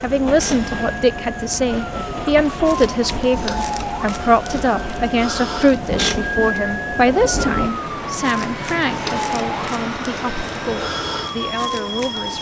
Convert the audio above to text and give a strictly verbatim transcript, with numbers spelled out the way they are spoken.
Having listened to what Dick had to say, he unfolded his paper and propped it up against a fruit dish before him. By this time, Sam and Frank had followed Tom to the upper floor. The elder Rovers